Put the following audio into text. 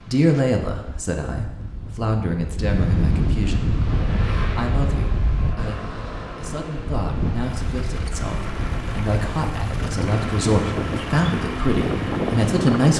"Dear Layla," said I, floundering and stammering in my confusion. "I love you. A sudden thought now suggested itself, and I caught at it as a last resort. I found it pretty, and had such a nice